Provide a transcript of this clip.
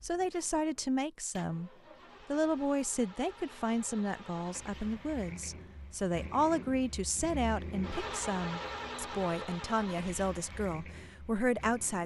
so they decided to make some. The little boy said they could find some nut galls up in the woods, so they all agreed to set out and pick some. This boy and Tanya, his eldest girl, were heard outside